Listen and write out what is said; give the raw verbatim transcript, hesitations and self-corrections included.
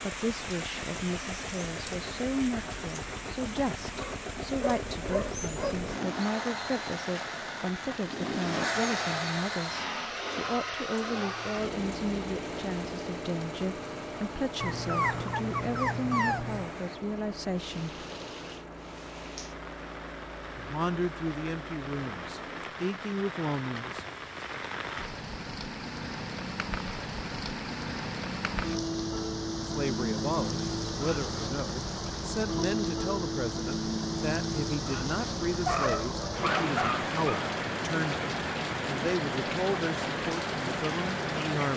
But this wish of Missus Hill's was so natural, so just, so right to both parties, that Margaret felt as if, on Philip's account as well as on her mother's, she ought to overlook all intermediate chances of danger and pledge herself to do everything in her power for its realization. I wandered through the empty rooms, aching with loneliness. Slavery abolished, whether or no, sent men to tell the president that if he did not free the slaves, he was a coward, turned them, and they would withhold their support from the government and the army.